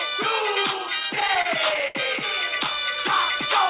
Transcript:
(no speech)